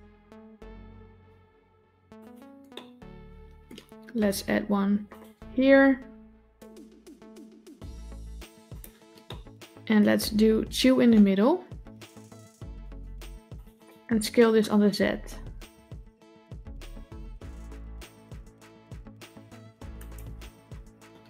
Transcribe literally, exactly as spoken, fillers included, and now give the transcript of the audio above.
Let's add one here. And let's do two in the middle. And scale this on the Z.